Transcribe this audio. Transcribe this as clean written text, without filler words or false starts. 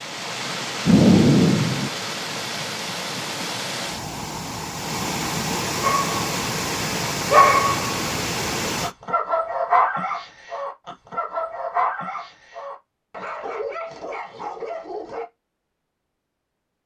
(no speech)